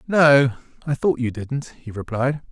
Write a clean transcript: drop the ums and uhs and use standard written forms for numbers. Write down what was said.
"No, I thought you didn't," he replied.